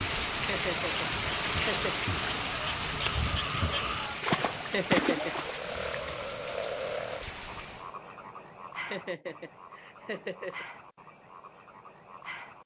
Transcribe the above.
(no speech)